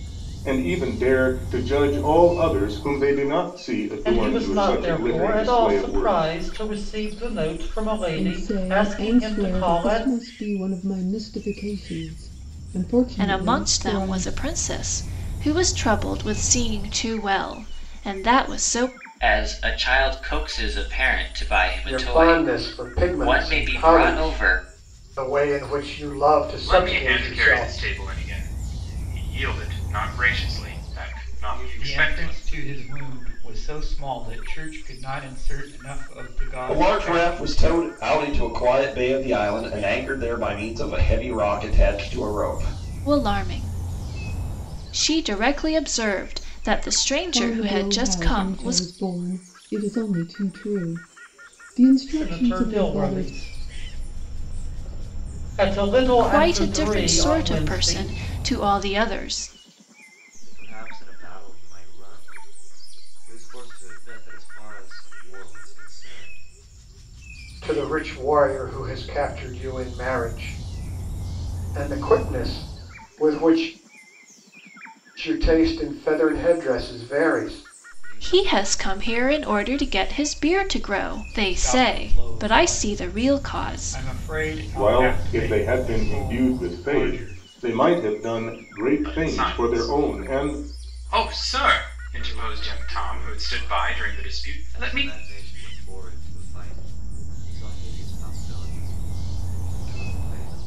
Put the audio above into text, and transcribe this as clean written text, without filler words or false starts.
and even dare to judge all others whom they do not see adorned with such a glittering display of worth. And he was not, therefore, at all surprised to receive the note from a lady asking him to call it. This must be one of my mystifications. Unfortunately, and amongst them was a princess, who was troubled with seeing too well, and that was so. As a child coaxes a parent to buy him a toy, one may be brought over. The way in which you love to subjugate yourself. Let me hand carry this table in again. He yielded, not graciously, in fact, not with respect. The entrance to his wound was so small that Church could not insert enough of the god. A large raft was towed out into a quiet bay of the island and anchored there by means of a heavy rock attached to a rope. Alarming. She directly observed that the stranger who had just come was born. It is only too true. The instructions of the brothers. Quite a different sort of person to all the others. Perhaps in a battle he might run. He was forced to admit that as far as war was concerned. To the rich warrior who has captured you in marriage, and the quickness with which your taste in feathered headdresses varies. He has come here in order to get his beard to grow, they say, but I see the real cause. Well, if they had been imbued with faith, they might have done great things for their own and... Oh, sir, interposed young Tom, who had stood by during the dispute. Let me...